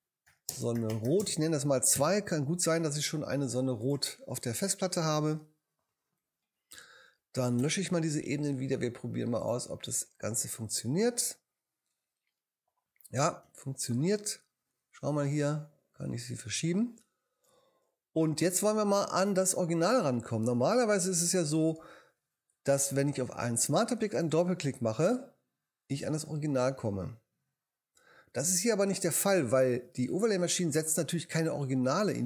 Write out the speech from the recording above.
Sonne Rot. Ich nenne das mal 2. Kann gut sein, dass ich schon eine Sonne Rot auf der Festplatte habe. Dann lösche ich mal diese Ebenen wieder. Wir probieren mal aus, ob das Ganze funktioniert. Ja, funktioniert. Schau mal hier, kann ich sie verschieben. Und jetzt wollen wir mal an das Original rankommen. Normalerweise ist es ja so, dass wenn ich auf ein Smart Object einen Doppelklick mache, ich an das Original komme. Das ist hier aber nicht der Fall, weil die Overlay Machine setzt natürlich keine Originale in